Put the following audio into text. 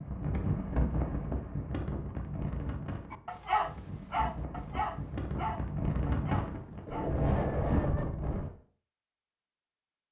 (no speech)